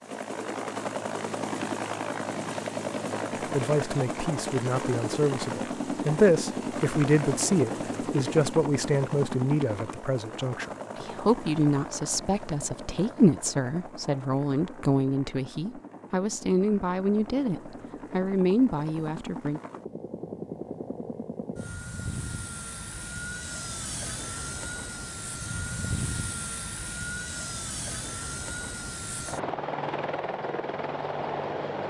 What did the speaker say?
Advice to make peace would not be unserviceable. And this, if we did but see it, is just what we stand most in need of at the present juncture. I hope you do not suspect us of taking it, sir, said Roland, going into a heat. I was standing by when you did it. I remained by you after bringing...